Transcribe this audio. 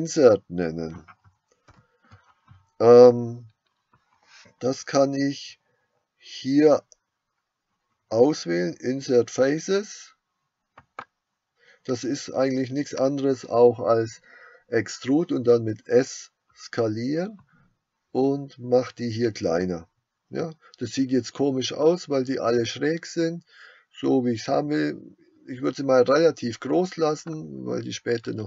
Insert nennen. Das kann ich hier auswählen, Insert Faces. Das ist eigentlich nichts anderes auch als Extrude und dann mit S skalieren und mache die hier kleiner. Ja, das sieht jetzt komisch aus, weil die alle schräg sind, so wie ich es haben will. Ich würde sie mal relativ groß lassen, weil die später noch